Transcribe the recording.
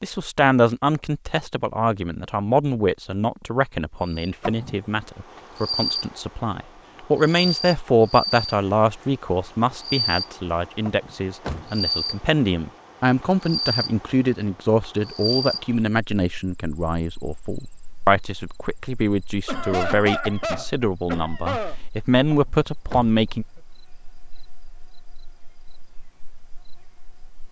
This will stand as an uncontestable argument that our modern wits are not to reckon upon the infinity of matter for a constant supply. What remains therefore but that our last recourse must be had to large indexes and little compendium. I am confident to have included and exhausted all that human imagination can rise or fall. Writers would quickly be reduced to a very inconsiderable number if men were put upon making